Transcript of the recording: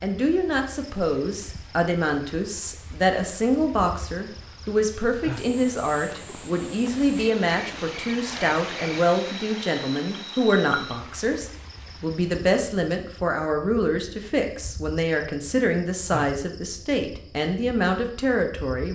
And do you not suppose, Adeimantus, that a single boxer, who was perfect in his art, would easily be a match for 2 stout and well-to-do gentlemen who were not boxers? Will be the best limit for our rulers to fix when they are considering the size of the state and the amount of territory